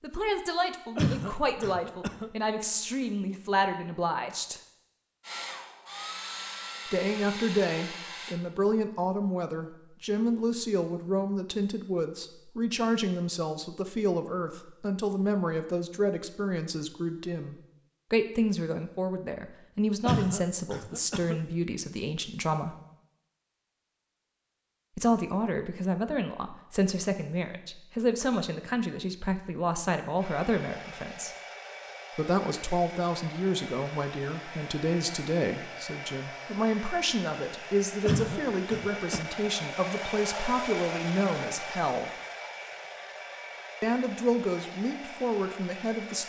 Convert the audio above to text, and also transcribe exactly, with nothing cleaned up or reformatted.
The plan's delightful, really quite delightful, and I'm extremely flattered and obliged. Day after day, in the brilliant autumn weather, Jim and Lucille would roam the tinted woods, recharging themselves with the feel of earth, until the memory of those dread experiences grew dim. Great things were going forward there, and he was not insensible to the stern beauties of the ancient drama. It's all the odder because my mother-in-law, since her second marriage, has lived so much in the country that she's practically lost sight of all her other American friends. But that was twelve thousand years ago, my dear, and today's today, said Jim. But my impression of it is that it's a fairly good representation of the place popularly known as Hell. A band of Drilgoes leaped forward from the head of the